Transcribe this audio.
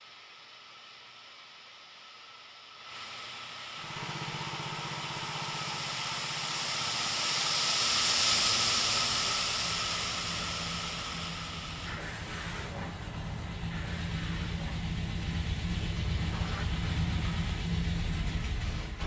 (no speech)